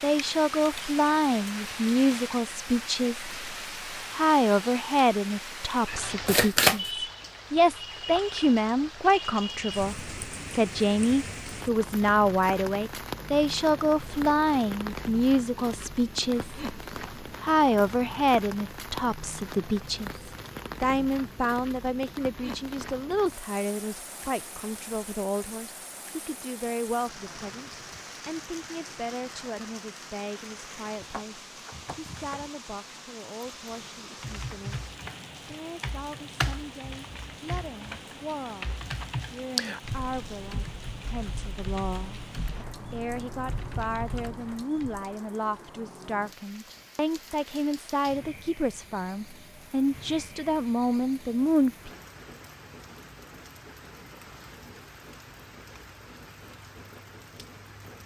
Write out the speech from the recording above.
They shall go flying with musical speeches, high overhead in the tops of the beeches. Yes, thank you, ma'am, quite comfortable, said Jamie, who was now wide awake. They shall go flying with musical speeches, high overhead in the tops of the beeches. Diamond found that by making the breeching just a little tighter than was quite comfortable for the old horse, he could do very well for the present, and thinking it better to let him have his bag in his quiet place, he sat on the box till the old horse should eat his dinner. There all the sunny day, fluttering, whirl, here in the arbor-like tent of the law. Ere he got farther, the moonlight in the loft was darkened. Length I came in sight of the keeper's farm, and just at that moment the moon